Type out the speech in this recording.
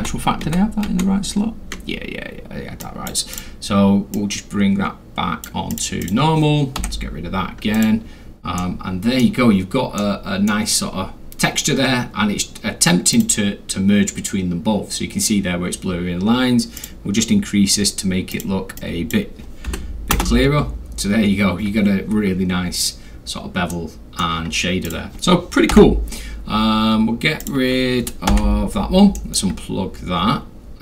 actual fact, did I have that in the right slot? Yeah, I had that right. So we'll just bring that back onto normal. Let's get rid of that again. And there you go, you've got a nice sort of texture there, and it's attempting to merge between them both. So you can see there where it's blurring lines. We'll just increase this to make it look a bit clearer. So there you go, you got a really nice sort of bevel and shader there. So pretty cool. We'll get rid of that one. Let's unplug that.